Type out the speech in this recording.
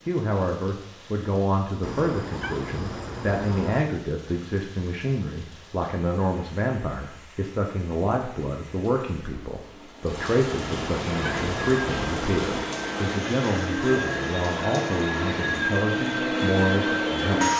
Hugh, however, would go on to the further conclusion that in the aggregate the existing machinery, like an enormous vampire, is sucking the lifeblood of the working people, though traces of such an action frequently appear. There's a general conclusion that also leads to intelligence, morals, and health.